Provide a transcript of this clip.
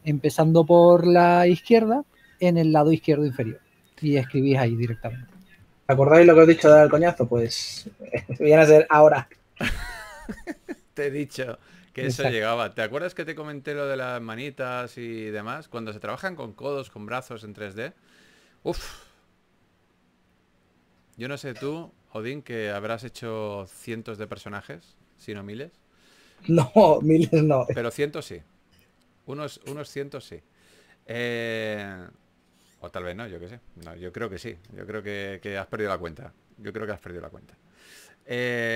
empezando por la izquierda, en el lado izquierdo inferior. Y escribís ahí directamente. ¿Acordáis lo que os he dicho de dar el coñazo? Pues viene a ser ahora. Te he dicho que eso llegaba. ¿Te acuerdas que te comenté lo de las manitas y demás? Cuando se trabajan con codos, con brazos en 3D. Uf. Yo no sé tú, Odín, que habrás hecho cientos de personajes, si no miles. No, miles no. Pero cientos sí. Unos cientos sí. O tal vez no, yo qué sé. No, yo creo que sí. Yo creo que has perdido la cuenta. Yo creo que has perdido la cuenta.